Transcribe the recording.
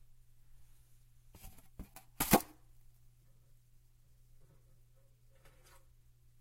(no speech)